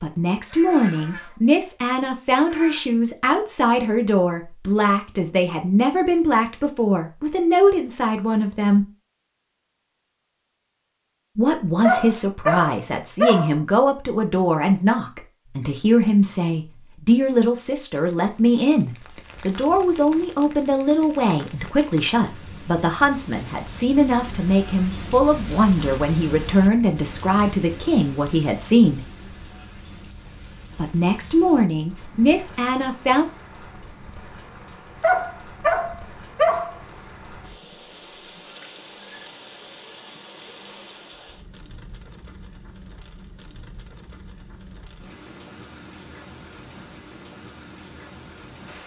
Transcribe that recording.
But next morning, Miss Anna found her shoes outside her door, blacked as they had never been blacked before, with a note inside one of them. What was his surprise at seeing him go up to a door and knock, and to hear him say, "Dear little sister, let me in." The door was only opened a little way and quickly shut, but the huntsman had seen enough to make him full of wonder when he returned and described to the king what he had seen. But next morning, Miss Anna found